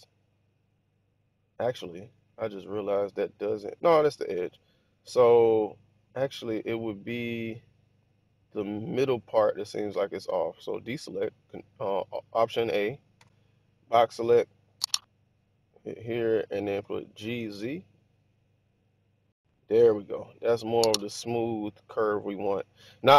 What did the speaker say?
Actually, I just realized that doesn't. No, that's the edge. So actually, it would be the middle part that seems like it's off. So deselect, option A, box select, hit here, and then put GZ. There we go. That's more of the smooth curve we want. Now,